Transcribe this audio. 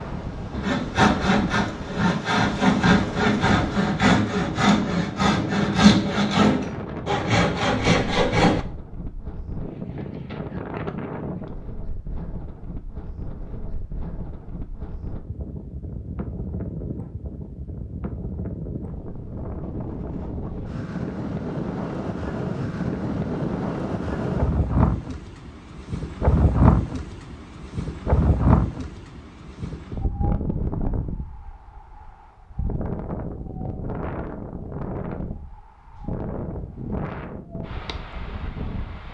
(no speech)